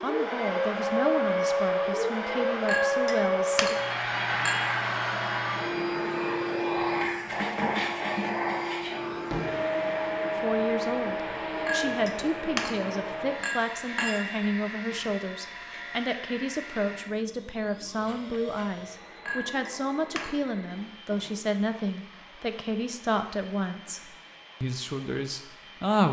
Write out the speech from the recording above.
On the whole, there was no one on the Spartacus whom Katy liked so well as Sybil. Years old. She had 2 pigtails of thick flaxen hair hanging over her shoulders, and at Katy's approach raised a pair of solemn blue eyes, which had so much appeal in them, though she said nothing, that Katy stopped at once. His shoulders. Ah,